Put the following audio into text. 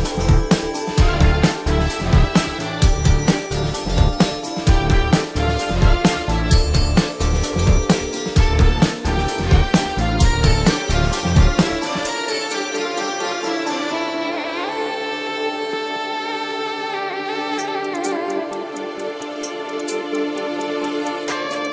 (no speech)